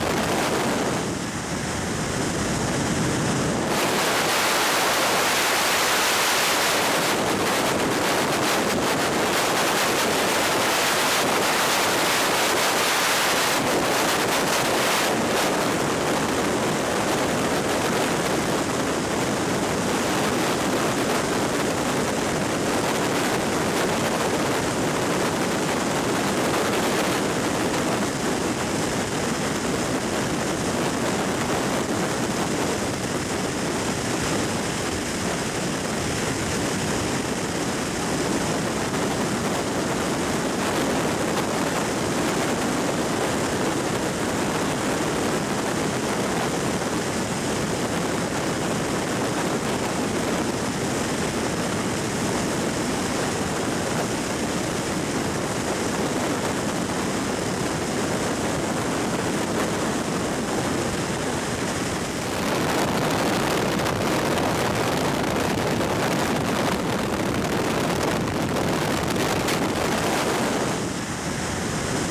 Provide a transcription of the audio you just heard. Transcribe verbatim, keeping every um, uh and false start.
(no speech)